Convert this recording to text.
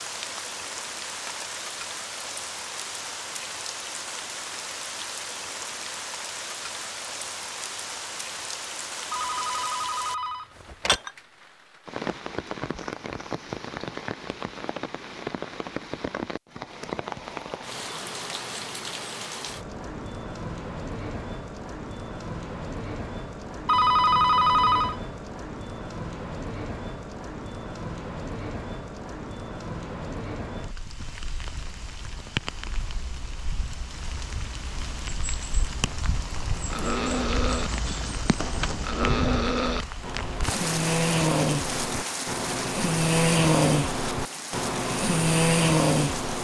(no speech)